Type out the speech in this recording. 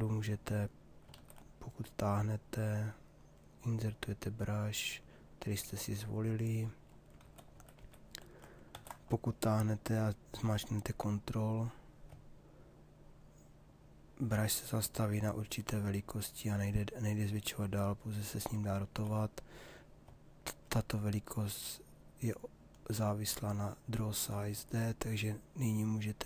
můžete, pokud táhnete, inzertujete brush, který jste si zvolili. Pokud táhnete a zmáčknete Ctrl, brush se zastaví na určité velikosti a nejde zvětšovat dál, pouze se s ním dá rotovat. Tato velikost je závislá na draw size D, takže nyní můžete